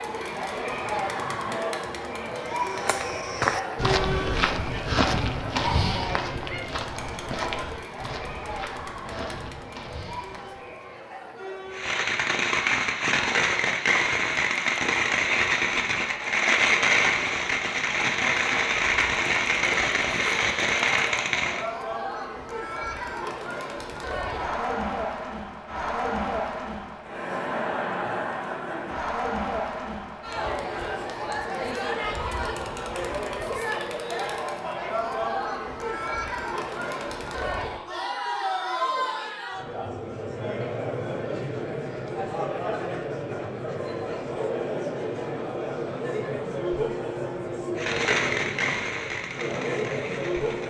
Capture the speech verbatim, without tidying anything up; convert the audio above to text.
(no speech)